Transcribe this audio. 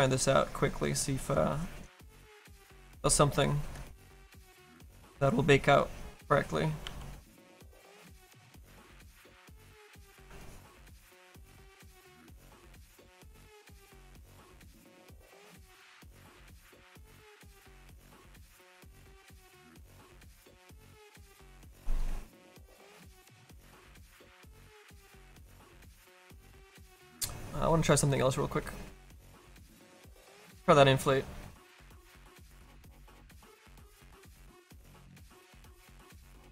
Try this out quickly, see if does something that will bake out correctly. I want to try something else real quick. Try that inflate.